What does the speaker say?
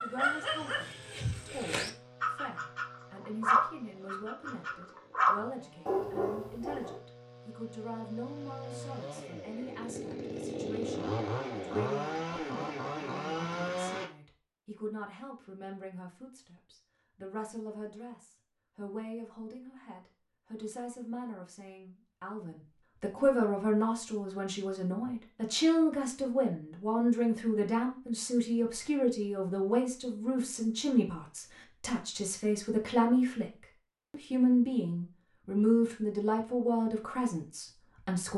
The girl was healthy, tall, fair, and in his opinion was well-connected, well-educated, and intelligent. He could derive no moral solace from any aspect of the situation He could not help remembering her footsteps, the rustle of her dress, her way of holding her head, her decisive manner of saying, "Alvin," the quiver of her nostrils when she was annoyed, a chill gust of wind wandering through the damp and sooty obscurity of the waste of roofs and chimney-pots, touched his face with a clammy flick. A human being, removed from the delightful world of crescents and squares.